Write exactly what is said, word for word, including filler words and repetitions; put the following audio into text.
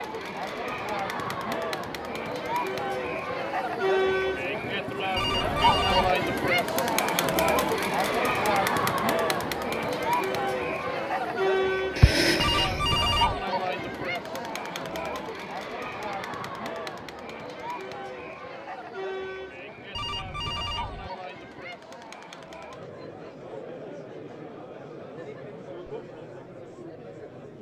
(no speech)